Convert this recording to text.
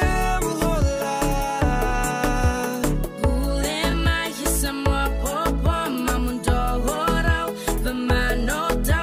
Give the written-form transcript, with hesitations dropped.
(no speech)